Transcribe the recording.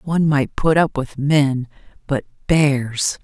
One might put up with men, but bears.